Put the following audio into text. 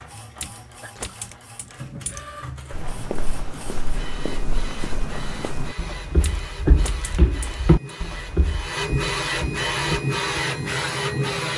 (no speech)